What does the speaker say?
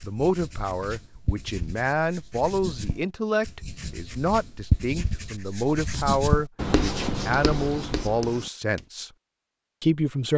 The motive power, which in man follows the intellect, is not distinct from the motive power which in animals follows sense. Keep you from